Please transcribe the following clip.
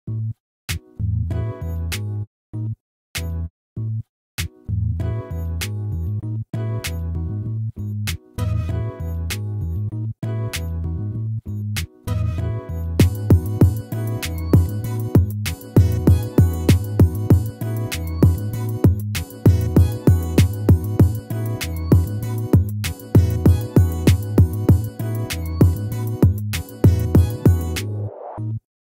(no speech)